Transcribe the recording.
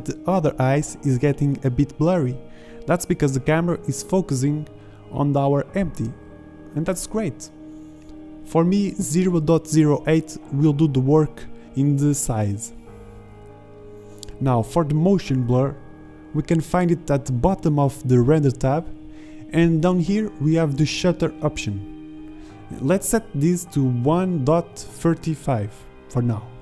The other eyes is getting a bit blurry. That's because the camera is focusing on our empty, and that's great. For me, 0.08 will do the work in the size. Now for the motion blur, we can find it at the bottom of the render tab, and down here we have the shutter option. Let's set this to 1.35 for now.